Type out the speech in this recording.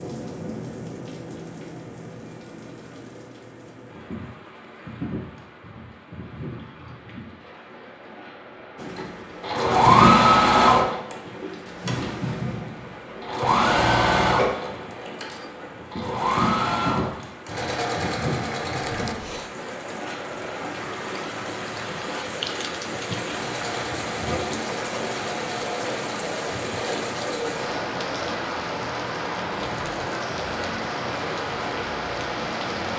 (no speech)